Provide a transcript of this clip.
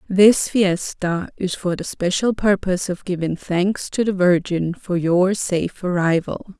This fiesta is for the special purpose of giving thanks to the Virgin for your safe arrival.